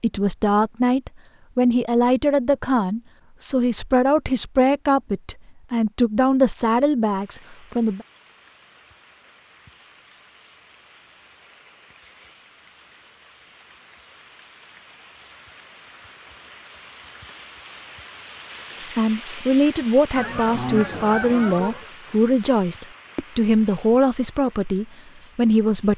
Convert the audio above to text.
It was dark night when he alighted at the khan, so he spread out his prayer carpet and took down the saddle bags from the and related what had passed to his father-in-law, who rejoiced to him the whole of his property when he was but